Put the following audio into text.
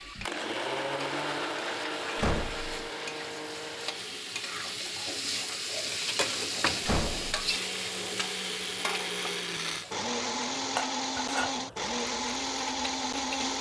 (no speech)